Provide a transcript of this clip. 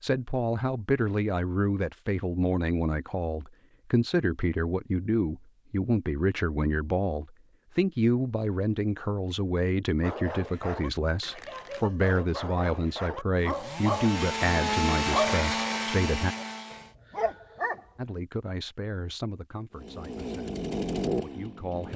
Said Paul, "How bitterly I rue that fatal morning when I called. Consider, Peter, what you do. You won't be richer when you're bald. Think you, by rending curls away to make your difficulties less? Forbear this violence, I pray. You do but add to my distress. Say that gladly could I spare some of the comforts I possess. What you call